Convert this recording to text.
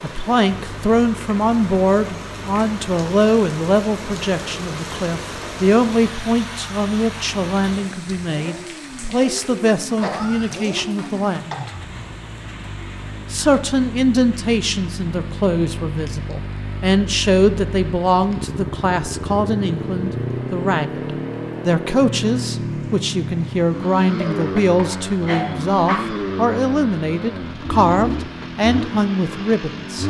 A plank thrown from on board onto a low and level projection of the cliff, the only point on which a landing could be made, placed the vessel in communication with the land. Certain indentations in their clothes were visible, and showed that they belonged to the class called in England the ragged. Their coaches, which you can hear grinding the wheels 2 leagues off, are illuminated, carved, and hung with ribbons.